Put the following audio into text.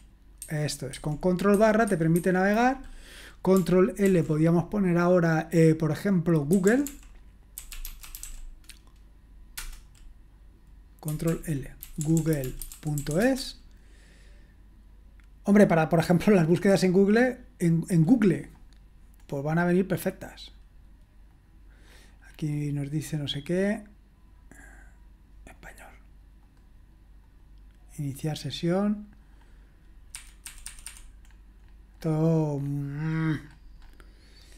Esto es, con control barra te permite navegar. Control L podríamos poner ahora, por ejemplo, Google. Control L, google.es. Hombre, para, por ejemplo, las búsquedas en Google, en Google, pues van a venir perfectas. Aquí nos dice no sé qué. Español. Iniciar sesión. Todo.